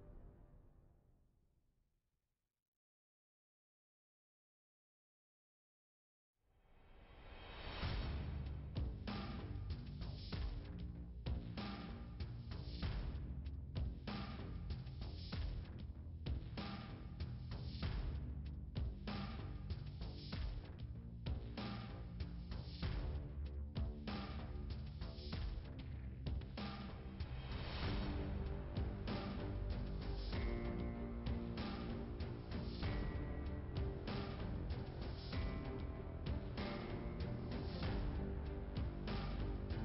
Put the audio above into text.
(no speech)